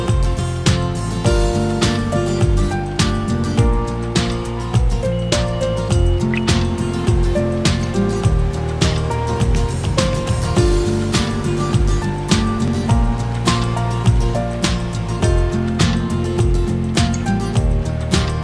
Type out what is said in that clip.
(no speech)